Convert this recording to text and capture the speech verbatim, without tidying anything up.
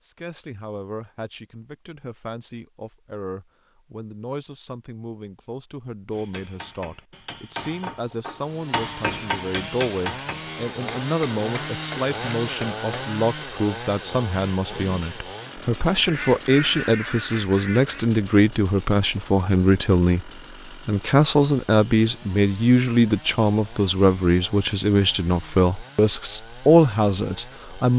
Scarcely, however, had she convicted her fancy of error, when the noise of something moving close to her door made her start. It seemed as if some one was touching the very doorway, and in another moment a slight motion of the lock proved that some hand must be on it. Her passion for ancient edifices was next in degree to her passion for Henry Tilney, and castles and abbeys made usually the charm of those reveries which his image did not fill. Risks all hazards, I